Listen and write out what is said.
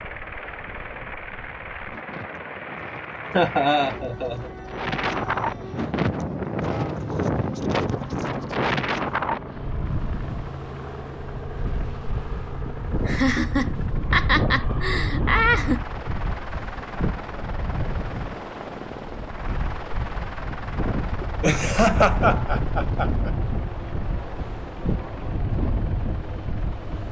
(no speech)